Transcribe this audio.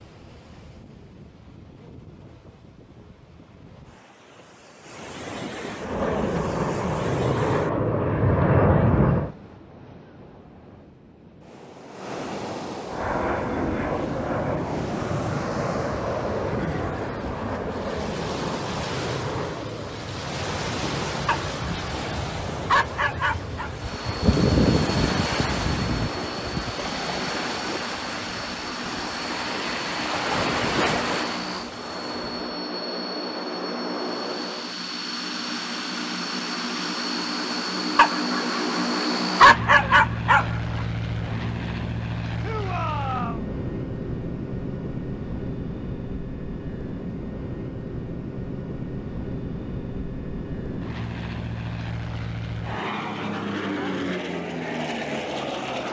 (no speech)